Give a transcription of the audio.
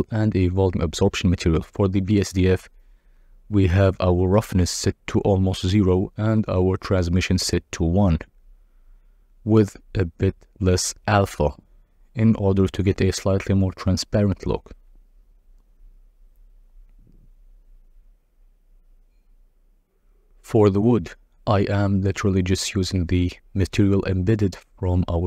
and a volume absorption material. For the BSDF, we have our roughness set to almost 0 and our transmission set to 1 with a bit less alpha in order to get a slightly more transparent look. For the wood, I am literally just using the material embedded from our